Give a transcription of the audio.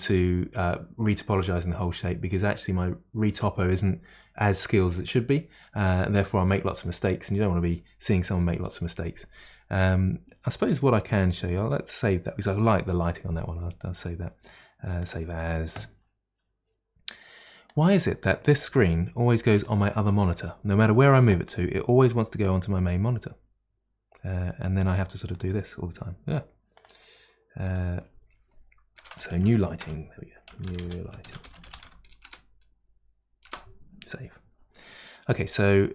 to retopologizing the whole shape, because actually my retopo isn't as skilled as it should be, and therefore I make lots of mistakes, and you don't want to be seeing someone make lots of mistakes. I suppose what I can show you, let's save that because I like the lighting on that one. I'll save that. Save as. Why is it that this screen always goes on my other monitor? No matter where I move it to, it always wants to go onto my main monitor. And then I have to sort of do this all the time. Yeah. So new lighting. There we go. New lighting. Save. Okay, so